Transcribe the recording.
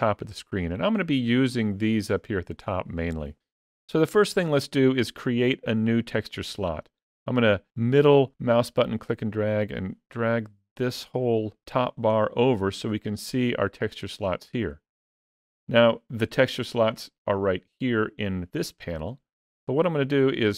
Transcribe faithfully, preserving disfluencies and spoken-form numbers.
top of the screen. And I'm going to be using these up here at the top mainly. So the first thing let's do is create a new texture slot. I'm going to middle mouse button click and drag and drag this whole top bar over so we can see our texture slots here. Now the texture slots are right here in this panel. But what I'm going to do is